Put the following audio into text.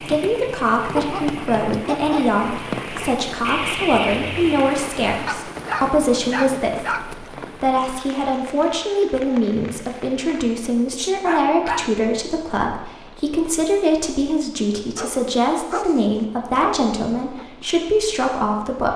Giving the cock that can crow at any hour. Such cocks, however, were nowhere scarce. Opposition was this, that as he had unfortunately been the means of introducing Mr. Alaric Tudor to the club, he considered it to be his duty to suggest that the name of that gentleman should be struck off the book.